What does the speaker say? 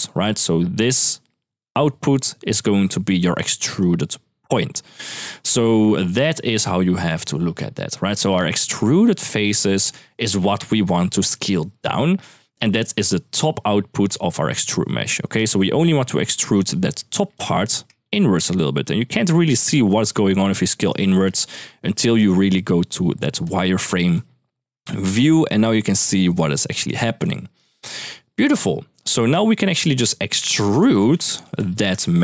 right? So this output is going to be your extruded point. So that is how you have to look at that, right? So our extruded faces is what we want to scale down, and that is the top output of our extrude mesh, okay? So we only want to extrude that top part inwards a little bit, and you can't really see what's going on if you scale inwards until you really go to that wireframe view, and now you can see what is actually happening. Beautiful. So now we can actually just extrude that